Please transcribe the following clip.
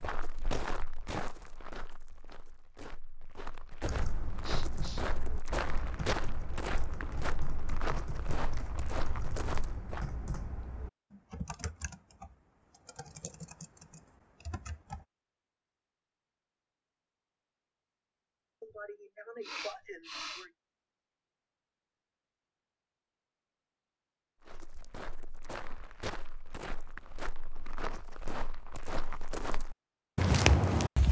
Button.